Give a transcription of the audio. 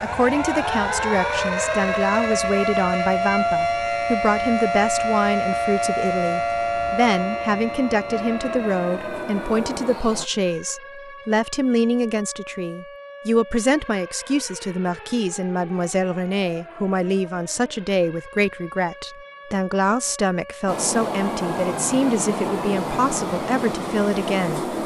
According to the Count's directions, Danglars was waited on by Vampa, who brought him the best wine and fruits of Italy. Then, having conducted him to the road and pointed to the post-chaise, left him leaning against a tree. "You will present my excuses to the Marquise and Mademoiselle Renée, whom I leave on such a day with great regret." Danglars' stomach felt so empty that it seemed as if it would be impossible ever to fill it again.